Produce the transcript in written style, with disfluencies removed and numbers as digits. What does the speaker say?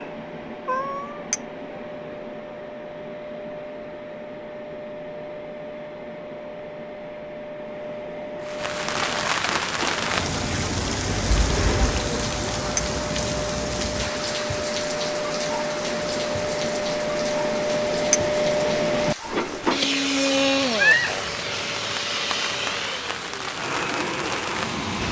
(no speech)